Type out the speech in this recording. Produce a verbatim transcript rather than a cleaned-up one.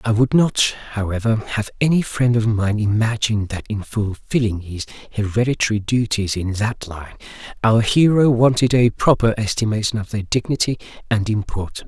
I would not, however, have any friend of mine imagine that in fulfilling his hereditary duties in that line, our hero wanted a proper estimation of their dignity and importance.